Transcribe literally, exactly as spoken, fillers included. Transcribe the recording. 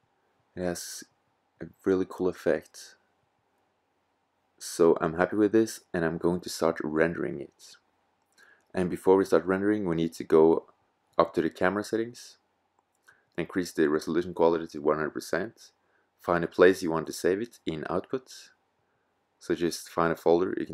It has a really cool effect. So I'm happy with this, and I'm going to start rendering it. And before we start rendering, we need to go up to the camera settings, increase the resolution quality to one hundred percent, find a place you want to save it in output. So just find a folder, you can